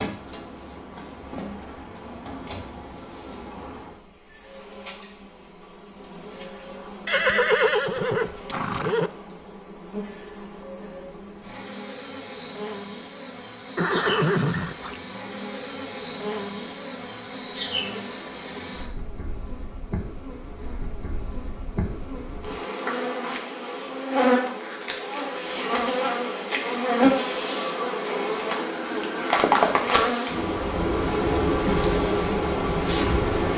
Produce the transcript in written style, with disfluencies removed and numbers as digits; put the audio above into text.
(no speech)